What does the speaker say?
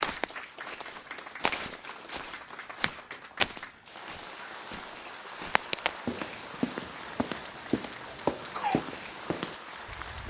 (no speech)